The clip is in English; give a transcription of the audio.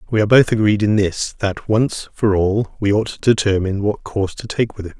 We are both agreed in this, that once for all we ought to determine what course to take with it.